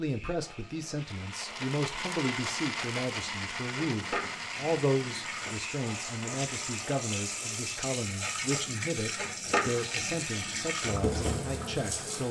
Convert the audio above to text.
Impressed with these sentiments, we most humbly beseech your majesty to remove all those restraints on your majesty's governors of this colony which inhibit their assenting to such laws as might check so